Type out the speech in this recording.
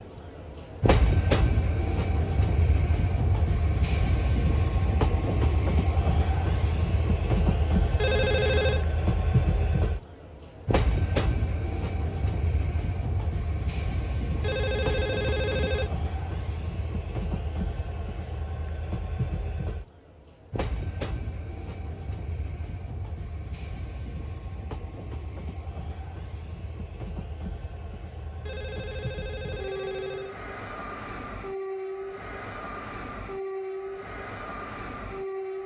(no speech)